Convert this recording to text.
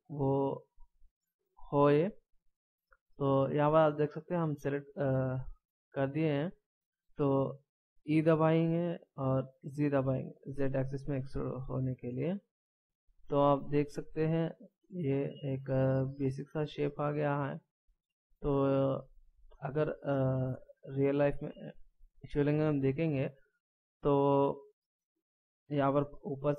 वो हो ये। तो यहाँ पर आप देख सकते हैं हम सेलेक्ट कर दिए हैं। तो ई दबाएंगे और जी दबाएंगे जेड एक्सिस में एक्सट्रूड होने के लिए। तो आप देख सकते हैं ये एक बेसिक सा शेप आ गया है। तो अगर रियल लाइफ में शिवलिंग हम देखेंगे तो यहाँ पर ऊपर